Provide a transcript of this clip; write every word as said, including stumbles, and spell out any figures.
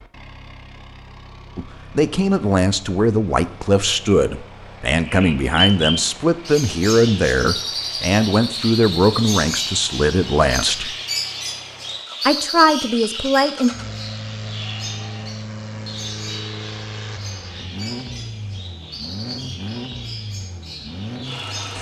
They came at last to where the white cliff stood, and coming behind them split them here and there, and went through their broken ranks to Slid at last. I tried to be as polite and...